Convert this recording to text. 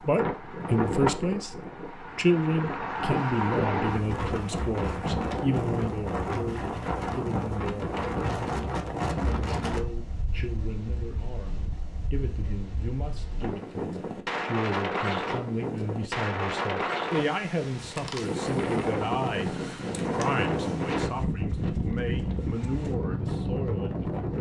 But, in the first place, children can be allowed to like close quarters, even when they are hurt, even when they are harmed. No, children never harm. Give it to him. You must give it to him. She overcame, trembling beside herself. Hey, I haven't suffered simply that I, crimes and my sufferings, may manure the soil and